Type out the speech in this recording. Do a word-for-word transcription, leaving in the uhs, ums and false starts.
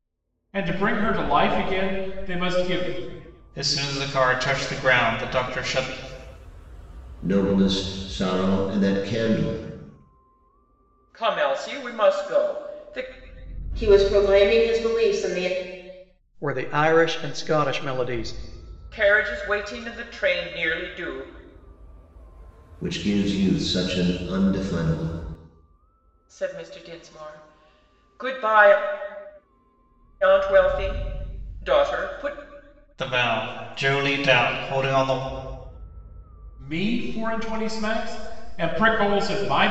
And to bring her to life again, they must give... As soon as the car touched the ground, the doctor shut... Nobleness, sorrow, and that candle. Come, Elsie, we must go. The... He was proclaiming his beliefs in the... Were the Irish and Scottish melodies. Carriage is waiting and the train nearly due. Which gives youth such an undefinable... Said Mister Dinsmore. Goodbye, Aunt Wealthy. Daughter, put... The valve. Joe leaned out, holding on the... Me, four and twenty smacks? And prick holes in my